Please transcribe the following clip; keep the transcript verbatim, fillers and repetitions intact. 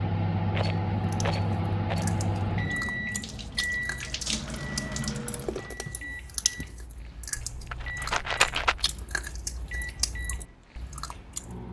(no speech)